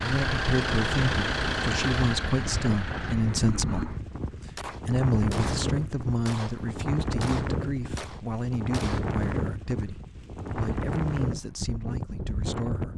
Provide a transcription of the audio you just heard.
Annette appeared to have fainted, for she was quite still and insensible. And Emily, with a strength of mind that refused to yield to grief while any duty required her activity, applied every means that seemed likely to restore her.